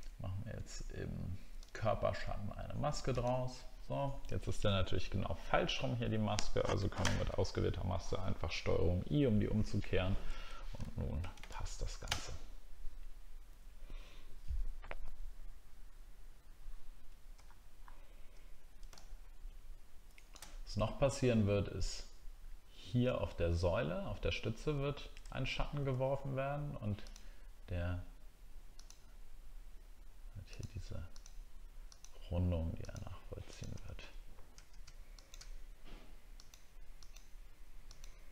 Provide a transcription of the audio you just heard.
Machen wir jetzt im Körperschatten eine Maske draus. So, jetzt ist der natürlich genau falsch rum hier die Maske, also kann man mit ausgewählter Maske einfach STRG I, um die umzukehren. Und nun passt das Ganze. Was noch passieren wird, ist, hier auf der Säule, auf der Stütze wird ein Schatten geworfen werden und der hat hier diese Rundung, die er nachvollziehen wird.